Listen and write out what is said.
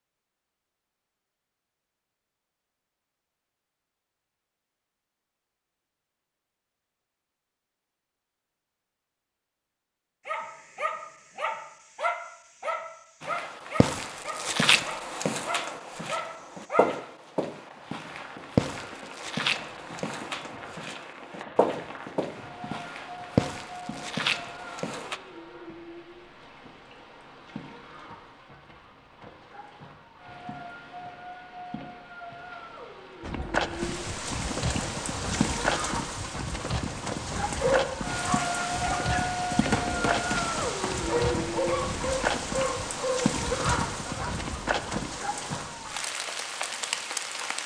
(no speech)